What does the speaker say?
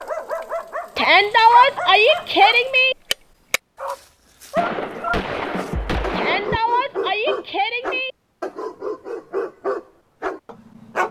$10? Are you kidding me? $10? Are you kidding me?